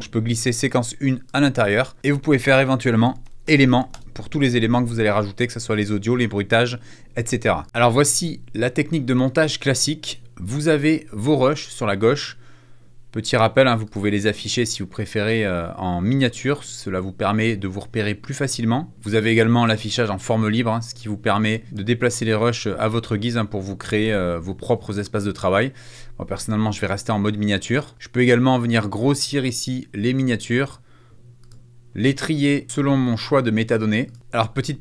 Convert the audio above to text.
Je peux glisser séquence 1 à l'intérieur et vous pouvez faire éventuellement éléments pour tous les éléments que vous allez rajouter, que ce soit les audios, les bruitages, etc. Alors voici la technique de montage classique. Vous avez vos rushs sur la gauche. Petit rappel, vous pouvez les afficher si vous préférez en miniature. Cela vous permet de vous repérer plus facilement. Vous avez également l'affichage en forme libre, ce qui vous permet de déplacer les rushs à votre guise pour vous créer vos propres espaces de travail. Moi personnellement, je vais rester en mode miniature. Je peux également venir grossir ici les miniatures, les trier selon mon choix de métadonnées. Alors petite